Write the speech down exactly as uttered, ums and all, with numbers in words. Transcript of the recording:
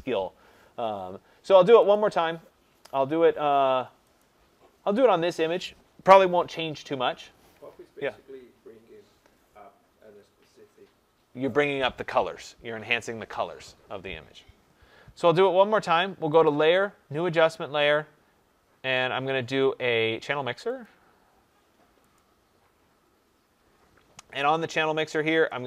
skill. Um, so I'll do it one more time. I'll do it. Uh, I'll do it on this image. Probably won't change too much. Well, it's basically yeah. bringing up a specific. You're bringing up the colors. You're enhancing the colors of the image. So I'll do it one more time. We'll go to Layer, New Adjustment Layer, and I'm going to do a Channel Mixer. And on the Channel Mixer here, I'm